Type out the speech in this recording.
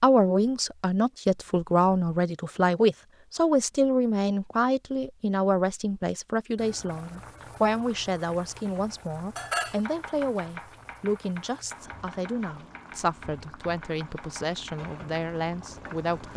Our wings are not yet full grown or ready to fly with, so we still remain quietly in our resting place for a few days long, when we shed our skin once more, and then fly away, looking just as I do now. Suffered to enter into possession of their lands without